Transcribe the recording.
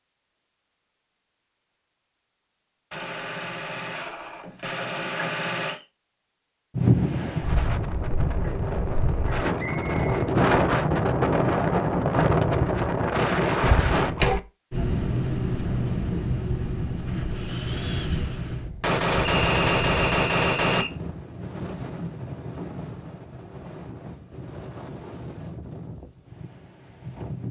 (no speech)